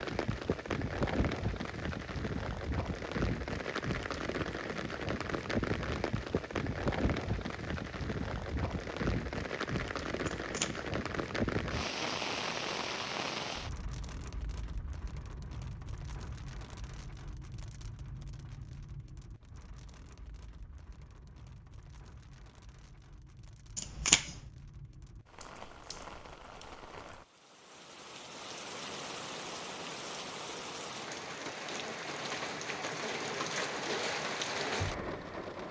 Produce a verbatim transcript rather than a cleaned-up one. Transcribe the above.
(no speech)